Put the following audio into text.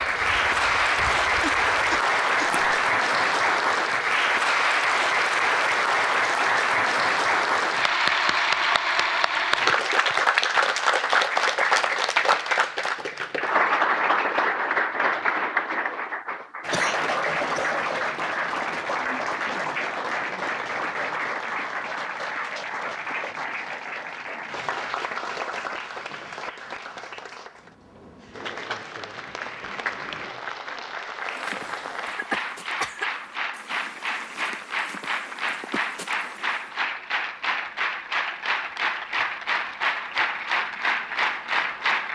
(no speech)